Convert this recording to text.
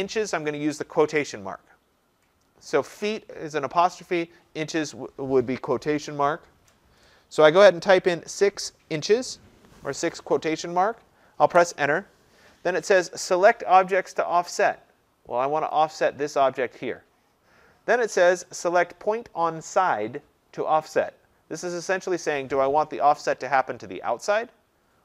inches, I'm going to use the quotation mark. So feet is an apostrophe, inches would be quotation mark. So I go ahead and type in 6 inches, or 6 quotation mark. I'll press enter. Then it says select objects to offset. Well, I want to offset this object here. Then it says select point on side to offset. This is essentially saying, do I want the offset to happen to the outside